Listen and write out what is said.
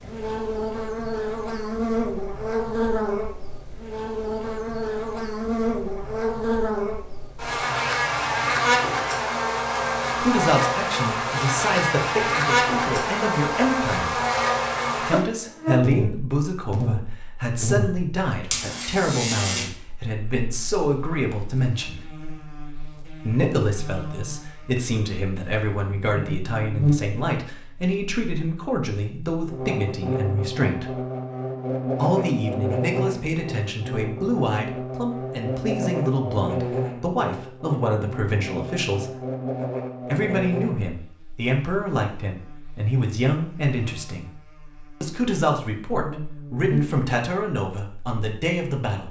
Kurzav's action decides the fate of the people and of your empire. Countess Helene Bezukhova had suddenly died of that terrible malady it had been so agreeable to mention. Nicholas felt this. It seemed to him that everyone regarded the Italian in the same light, and he treated him cordially, though with dignity and restraint. All the evening, Nicholas paid attention to a blue-eyed, plump, and pleasing little blonde, the wife of one of the provincial officials. Everybody knew him, the emperor liked him, and he was young and interesting. It was Kutuzov's report, written from Tatará Nova on the day of the battle.